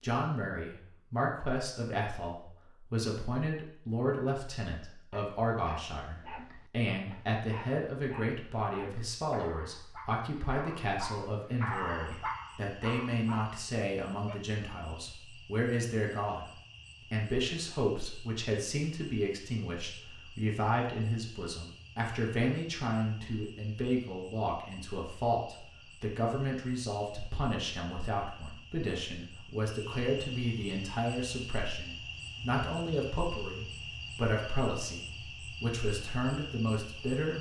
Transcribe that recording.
John Murray, Marquess of Athol, was appointed Lord Lieutenant of Argyllshire, and, at the head of a great body of his followers, occupied the castle of Inverary, that they may not say among the Gentiles, Where is their God? Ambitious hopes which had seemed to be extinguished revived in his bosom. After vainly trying to inveigle Locke into a fault, the government resolved to punish him without one. Sedition was declared to be the entire suppression, not only of popery, but of prelacy, which was termed the most bitter